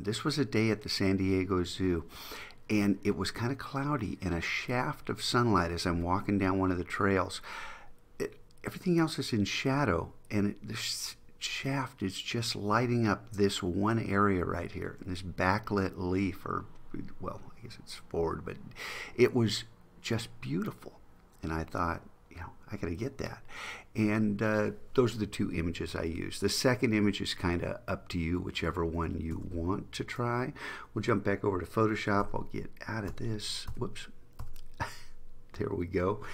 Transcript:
This was a day at the San Diego Zoo, and it was kind of cloudy, and a shaft of sunlight as I'm walking down one of the trails. Everything else is in shadow, and this shaft is just lighting up this one area right here, this backlit leaf, or, well, I guess it's forward, but it was just beautiful. And I thought, you know, I got to get that. And those are the two images I use. The second image is kind of up to you, whichever one you want to try. We'll jump back over to Photoshop. I'll get out of this. Whoops. There we go.